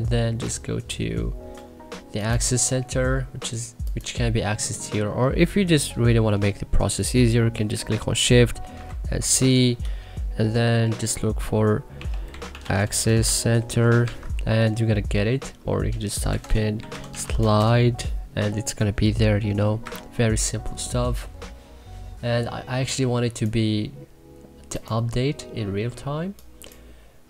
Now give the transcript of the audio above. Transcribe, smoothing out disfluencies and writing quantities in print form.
then just go to the access center, which can be accessed here. Or if you just really want to make the process easier, you can just click on Shift and C, and then just look for access center, and you're gonna get it. Or you can just type in slide and it's gonna be there, you know, very simple stuff. And I actually want it to update in real time.